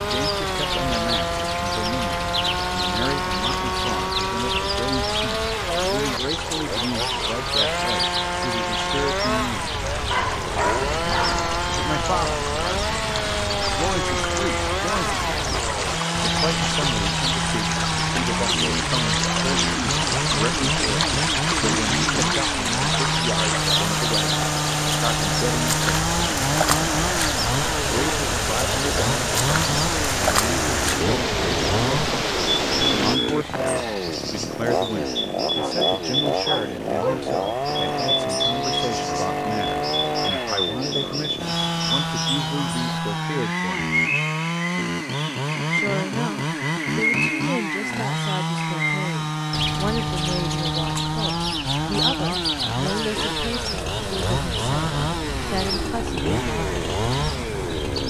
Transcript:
Dancers kept on their mats until midnight, and merry and mocking songs presented a brilliant scene, moving gracefully beneath the bright gas light through the mysterious moonlight. This is my father. Florence is free. Florence is happy. The frightened sunlight turned the creek, and the buffalo was coming with full speed, directly toward them. The wind kept up in 6 yards of one of the wagons, stopping dead in the track. Raised with a 500 down, Encore we declared the winner. It said that General Sheridan and himself had had some conversation about the matter, and if I wanted a commission, one could easily be procured for me. Sure enough, there were 2 men just outside the stockade. One of them waving a white cloak. The other, no less a person than himself, sat impassively behind.